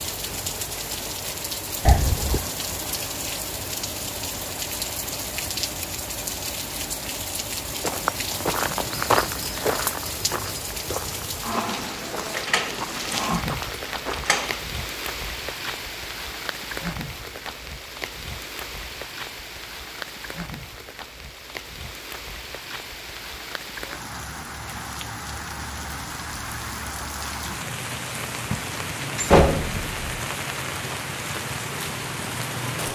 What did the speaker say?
(no speech)